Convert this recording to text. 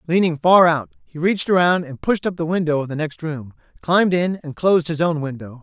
Leaning far out, he reached around and pushed up the window of the next room, climbed in, and closed his own window.